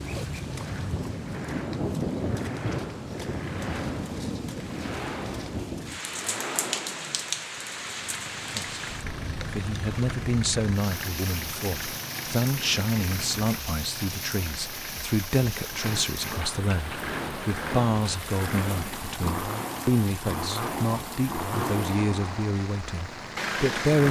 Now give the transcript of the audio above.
He had never been so nigh to a woman before. Sun shining in slantwise through the trees, through delicate traceries across the land, with bars of golden light between. Queenly face, marked deep with those years of weary waiting, but bearing